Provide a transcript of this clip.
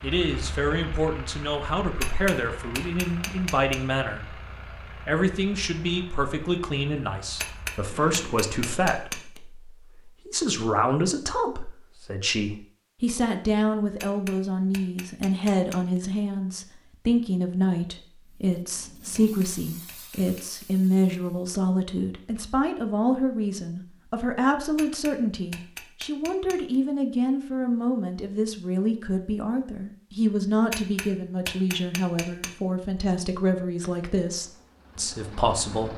It is very important to know how to prepare their food in an inviting manner. Everything should be perfectly clean and nice. The first was too fat. "He's as round as a tub," said she. He sat down with elbows on knees and head on his hands, thinking of night, its secrecy, its immeasurable solitude. In spite of all her reason, of her absolute certainty, she wondered even again for a moment if this really could be Arthur. He was not to be given much leisure, however, for fantastic reveries like this. If possible,